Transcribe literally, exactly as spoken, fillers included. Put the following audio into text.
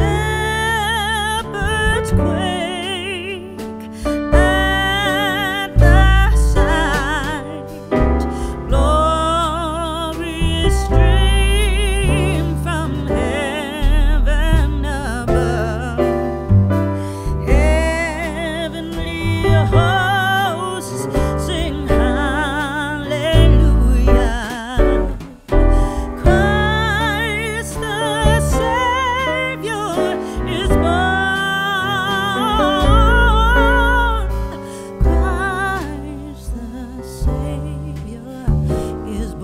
Shepherds quake at the sight, glory stream from heaven above, heavenly hosts sing hallelujah. Christ the Savior is born. Christ the Savior is born.